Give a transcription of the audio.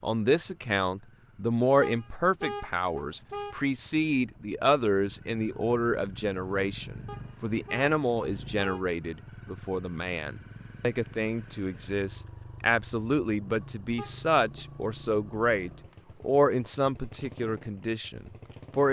On this account, the more imperfect powers precede the others in the order of generation, for the animal is generated before the man. Make a thing to exist absolutely, but to be such or so great, or in some particular condition. For